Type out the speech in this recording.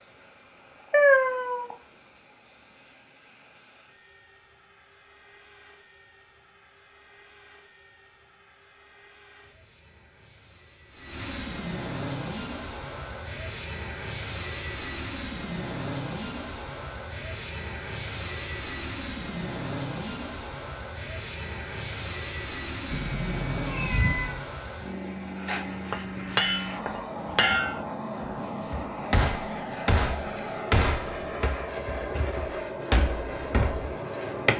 (no speech)